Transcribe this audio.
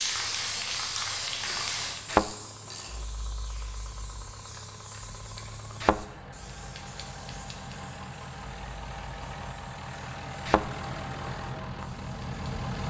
(no speech)